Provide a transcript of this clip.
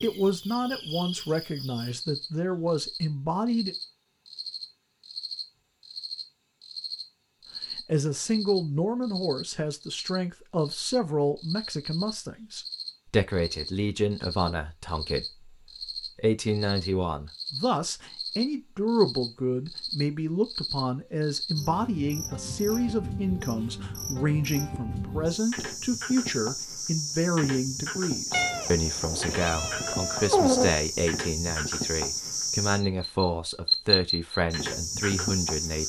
it was not at once recognized that there was embodied as a single Norman horse has the strength of several Mexican Mustangs. Decorated Legion of Honor, Tonkin, 1891. Thus, any durable good may be looked upon as embodying a series of incomes ranging from present to future in varying degrees. Journey from Segal on Christmas Day 1893, commanding a force of 30 French and 300 native